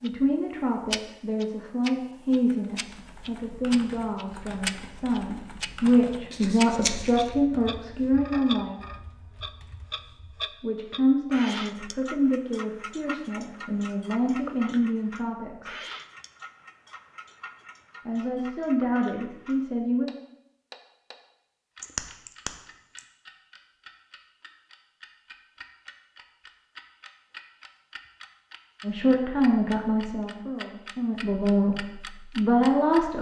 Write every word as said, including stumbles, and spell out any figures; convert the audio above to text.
Between the tropics there is a slight haziness, like a thin gauze from the sun, which, without obstructing or obscuring the light, which comes down with perpendicular fierceness in the Atlantic and Indian tropics. As I still doubted, he said he would. In a short time I got myself furled and went below, but I lost